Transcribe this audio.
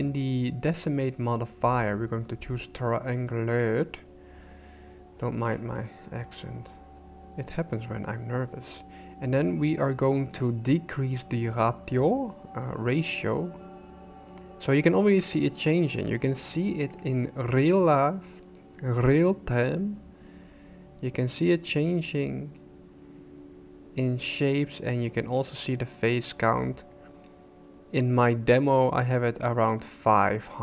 In the decimate modifier, we're going to choose triangulate. Don't mind my accent. It happens when I'm nervous. And then we are going to decrease the ratio. So you can already see it changing. You can see it in real life, real time. You can see it changing in shapes, and you can also see the face count. In my demo I have it around 500.